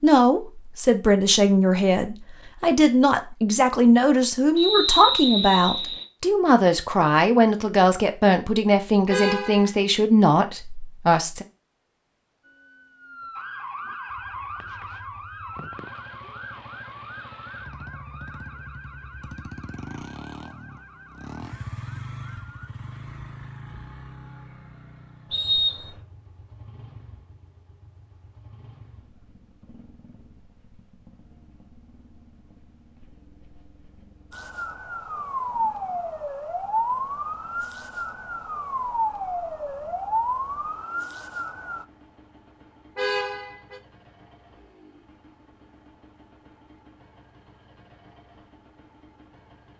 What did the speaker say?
"No," said Brenda, shaking her head. "I did not exactly notice whom you were talking about." "Do mothers cry when little girls get burnt putting their fingers into things they should not?" asked Sally.